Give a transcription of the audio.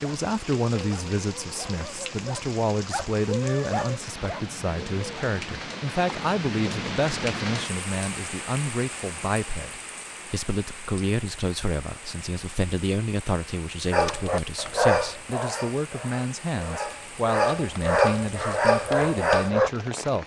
It was after one of these visits of Smith's that Mr. Waller displayed a new and unsuspected side to his character. In fact, I believe that the best definition of man is the ungrateful biped. His political career is closed forever, since he has offended the only authority which is able to promote his success. It is the work of man's hands, while others maintain that it has been created by nature herself.